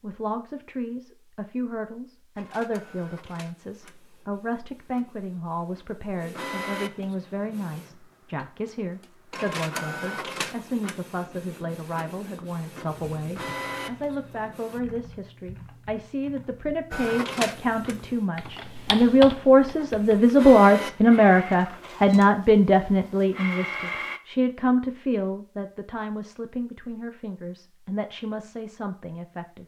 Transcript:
with logs of trees, a few hurdles, and other field appliances. A rustic banqueting hall was prepared, and everything was very nice. "Jack is here," said Lord Rufford, as soon as the fuss of his late arrival had worn itself away. As I look back over this history, I see that the printed page had counted too much, and the real forces of the visible arts in America had not been definitely enlisted. She had come to feel that the time was slipping between her fingers, and that she must say something effective.